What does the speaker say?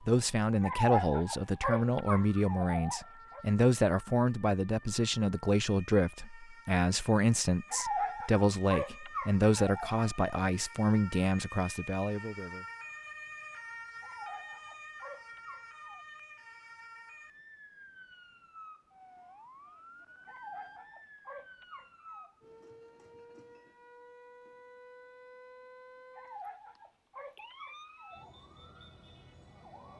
those found in the kettle holes of the terminal or medial moraines, and those that are formed by the deposition of the glacial drift, as, for instance, Devil's Lake, and those that are caused by ice forming dams across the valley of a river.